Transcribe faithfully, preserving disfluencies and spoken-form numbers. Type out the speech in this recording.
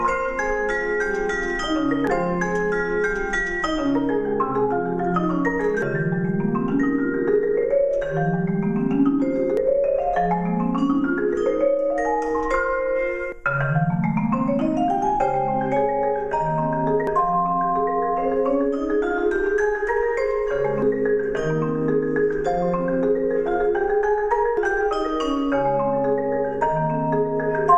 (no speech)